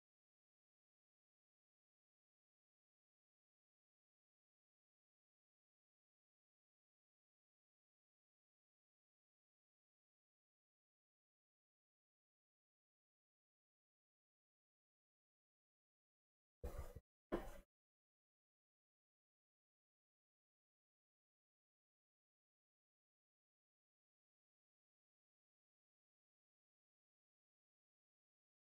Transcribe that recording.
(no speech)